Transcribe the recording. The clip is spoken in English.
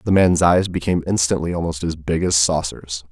The man's eyes became instantly almost as big as saucers.